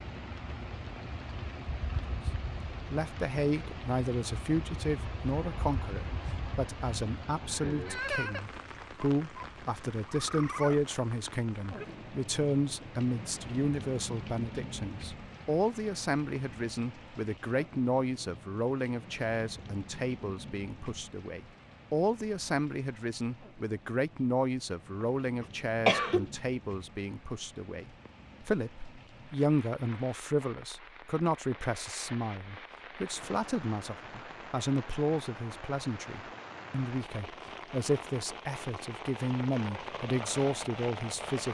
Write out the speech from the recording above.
Left The Hague neither as a fugitive nor a conqueror, but as an absolute king, who, after a distant voyage from his kingdom, returns amidst universal benedictions. All the assembly had risen with a great noise of rolling of chairs and tables being pushed away. All the assembly had risen with a great noise of rolling of chairs and tables being pushed away. Philip, younger and more frivolous, could not repress a smile, which flattered Mazarin as an applause of his pleasantry. Enrique, as if this effort of giving money had exhausted all his physical